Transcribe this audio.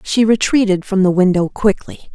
She retreated from the window quickly.